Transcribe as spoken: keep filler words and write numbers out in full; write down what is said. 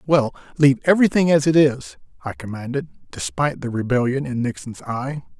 "Well, leave everything as it is," I commanded, despite the rebellion in Nixon's eye.